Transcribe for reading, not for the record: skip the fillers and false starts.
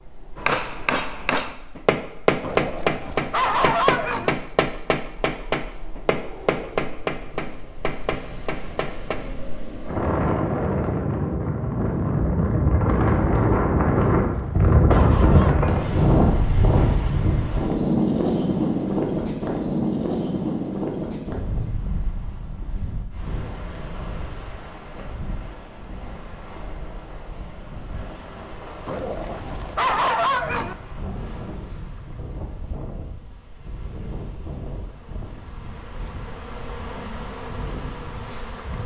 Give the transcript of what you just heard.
(no speech)